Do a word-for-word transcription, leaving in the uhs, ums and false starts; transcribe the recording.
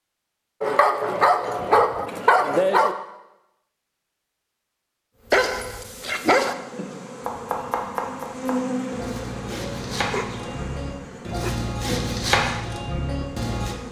(no speech)